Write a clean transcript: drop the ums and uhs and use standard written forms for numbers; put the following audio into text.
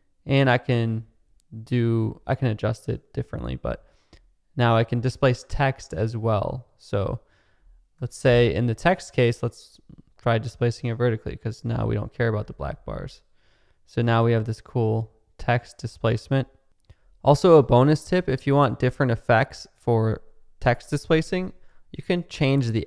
and I can adjust it differently, but now I can displace text as well. So let's say in the text case, let's try displacing it vertically, because now we don't care about the black bars. So now we have this cool text displacement. Also, a bonus tip, if you want different effects for text displacing, you can change the